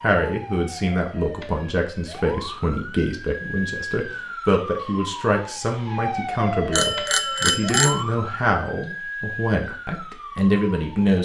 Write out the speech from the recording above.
Harry, who had seen that look upon Jackson's face when he gazed back at Winchester, felt that he would strike some mighty counterblow, but he did not know how or when. And everybody knows